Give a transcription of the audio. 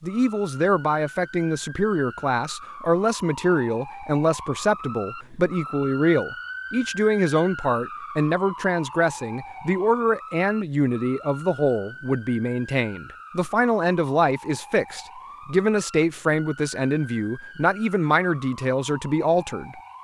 The evils thereby affecting the superior class are less material and less perceptible, but equally real, each doing his own part and never transgressing, the order and unity of the whole would be maintained. The final end of life is fixed. Given a state framed with this end in view, not even minor details are to be altered.